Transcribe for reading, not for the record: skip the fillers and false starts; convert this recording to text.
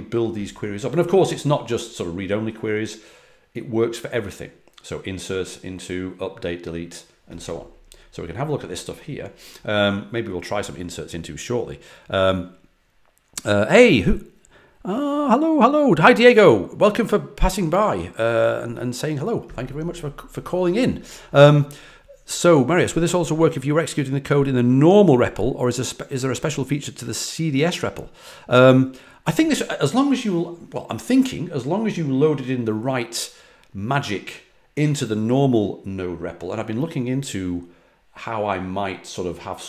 build these queries up. And of course, it's not just sort of read-only queries. It works for everything. So insert, into, update, delete, and so on. So we can have a look at this stuff here. Maybe we'll try some inserts into shortly. Hey, who? Hello. Hi, Diego. Welcome for passing by and saying hello. Thank you very much for calling in. So, Marius, will this also work if you were executing the code in the normal REPL, or is there a special feature to the CDS REPL? I think this, as long as you, well, I'm thinking, as long as you loaded in the right magic into the normal node REPL, and I've been looking into how I might sort of have